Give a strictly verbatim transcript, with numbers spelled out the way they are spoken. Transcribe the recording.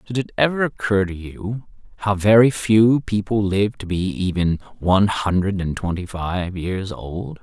Did it ever occur to you how very few people live to be even one hundred twenty-five years old?